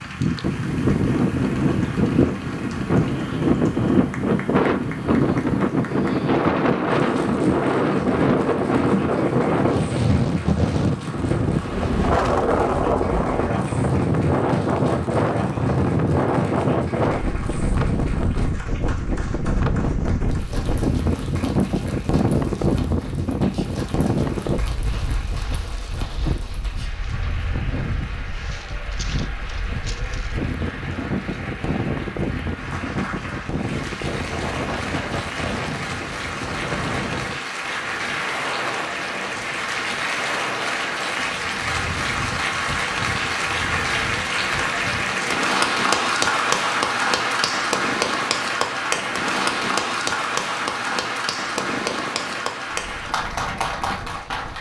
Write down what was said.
(no speech)